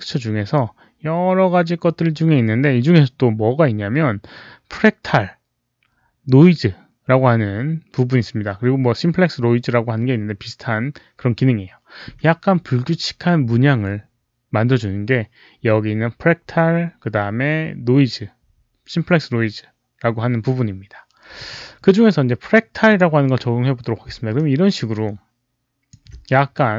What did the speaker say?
텍스처 중에서 여러 가지 것들 중에 있는데 이 중에서 또 뭐가 있냐면 프랙탈, 노이즈라고 하는 부분이 있습니다. 그리고 뭐 심플렉스 노이즈라고 하는 게 있는데 비슷한 그런 기능이에요. 약간 불규칙한 문양을 만들어주는 게 여기 있는 프랙탈, 그 다음에 노이즈, 심플렉스 노이즈라고 하는 부분입니다. 그 중에서 이제 프랙탈이라고 하는 걸 적용해 보도록 하겠습니다. 그럼 이런 식으로 약간